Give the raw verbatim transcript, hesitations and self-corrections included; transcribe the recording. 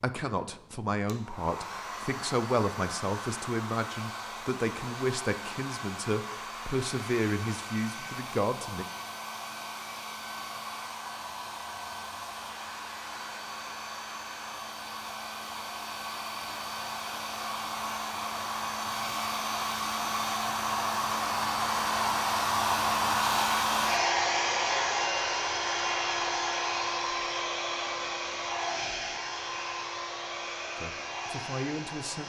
I cannot, for my own part, think so well of myself as to imagine that they can wish their kinsman to persevere in his views with regard to me. To fire you into a sense